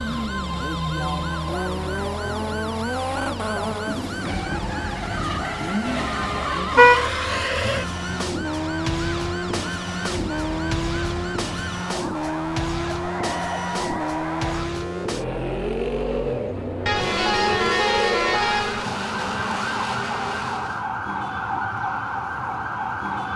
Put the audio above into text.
(no speech)